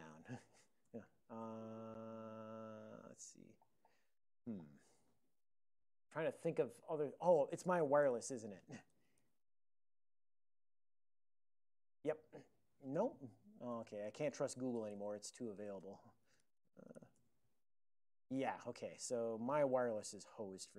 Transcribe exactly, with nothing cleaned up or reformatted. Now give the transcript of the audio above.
down. Yeah. Uh, let's see. Hmm. I'm trying to think of other. Oh, it's my wireless, isn't it? Yep. Nope. Oh, okay, I can't trust Google anymore. It's too available. Uh, yeah. Okay. So my wireless is hosed for